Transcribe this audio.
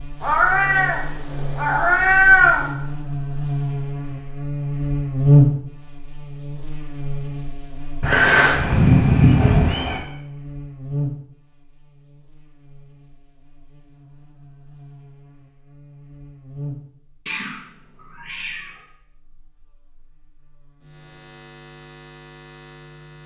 (no speech)